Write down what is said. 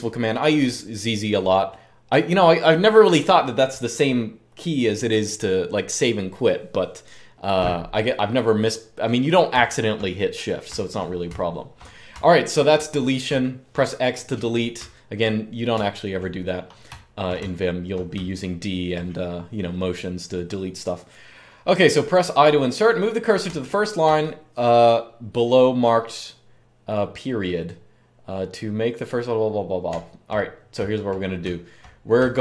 command. I use ZZ a lot. I've never really thought that that's the same key as it is to like save and quit, but I've never missed. I mean, you don't accidentally hit shift, so it's not really a problem. All right, so that's deletion. Press X to delete. Again, you don't actually ever do that in Vim. You'll be using D and motions to delete stuff. Okay, so press I to insert. Move the cursor to the first line below marked period to make the first blah blah blah blah blah. All right, so here's what we're gonna do. We're